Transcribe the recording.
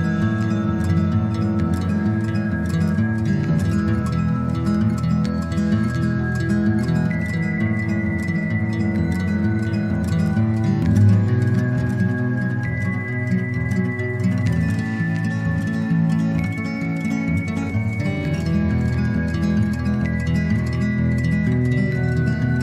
(no speech)